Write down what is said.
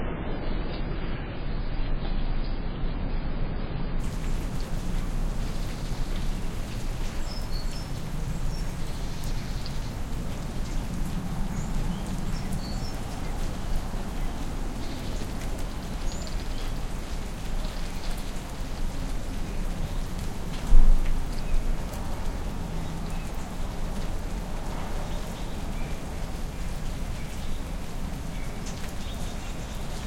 (no speech)